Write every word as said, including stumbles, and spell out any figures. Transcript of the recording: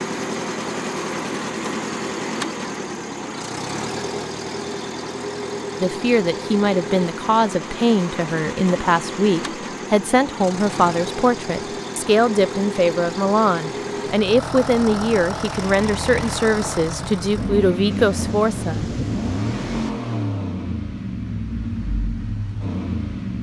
The fear that he might have been the cause of pain to her in the past week had sent home her father's portrait. Scale dipped in favor of Milan, and if within the year he could render certain services to Duke Ludovico Sforza,